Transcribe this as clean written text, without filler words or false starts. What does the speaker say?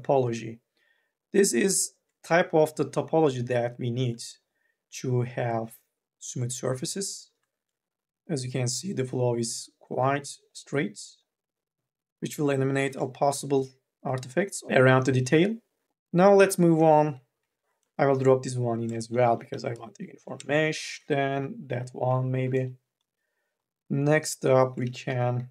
topology. This is type of the topology that we need to have smooth surfaces. As you can see, the flow is quite straight, which will eliminate all possible artifacts around the detail. Now let's move on. I will drop this one in as well because I want a uniform mesh. Then that one maybe. Next up, we can